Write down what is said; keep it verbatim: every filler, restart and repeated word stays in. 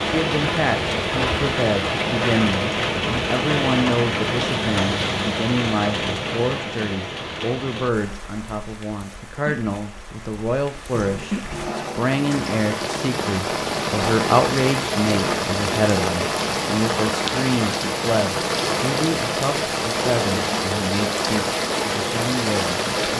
She had been patched into her bed to begin with, and everyone knows the disadvantage of beginning life with four sturdy, older birds on top of one. The cardinal, with a royal flourish, sprang in air to seek her, but her outraged mate was ahead of her, and with a scream she fled, leaving a tuft of feathers in her mate's beak, with a young roll.